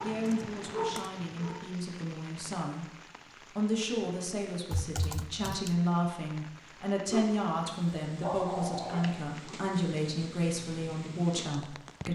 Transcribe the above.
The oars were shining in the beams of the morning sun. On the shore the sailors were sitting, chatting and laughing, and at 10 yards from them the boat was at anchor, undulating gracefully on the water.